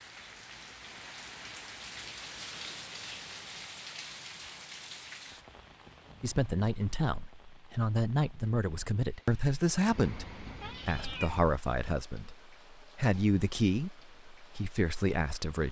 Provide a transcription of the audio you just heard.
He spent the night in town, and on that night the murder was committed. "Where has this happened?" asked the horrified husband. "Had you the key?" he fiercely asked of Rigid.